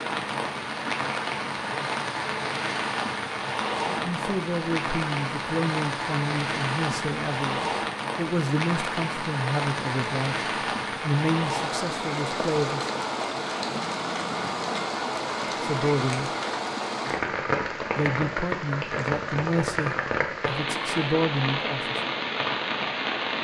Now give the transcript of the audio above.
Inside everything, the colonial economic enhancer ever. It was the most comforting habit of his life, and the main successful display of his subordinate. The department is at the mercy of its subordinate officer.